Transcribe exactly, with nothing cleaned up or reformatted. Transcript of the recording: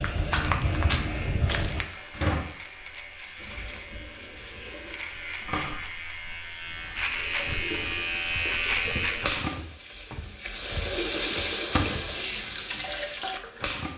(no speech)